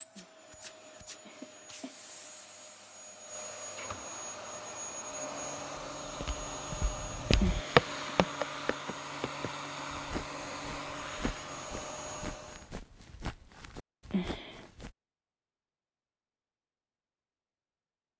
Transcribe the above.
(no speech)